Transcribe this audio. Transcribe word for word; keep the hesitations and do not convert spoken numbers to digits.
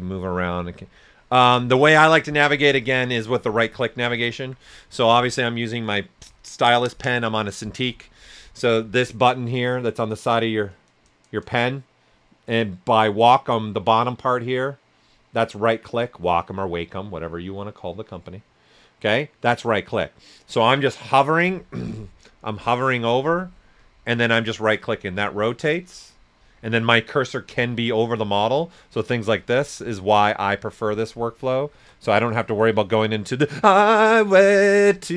move around. Um, the way I like to navigate, again, is with the right-click navigation. So obviously I'm using my stylus pen. I'm on a Cintiq. So this button here that's on the side of your, your pen, and by Wacom, the bottom part here, that's right-click, Wacom or Wacom, whatever you want to call the company. Okay, that's right-click. So I'm just hovering. I'm hovering over, and then I'm just right-clicking. That rotates, and then my cursor can be over the model. So things like this is why I prefer this workflow. So I don't have to worry about going into the highway to